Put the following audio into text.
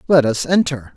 Let us enter.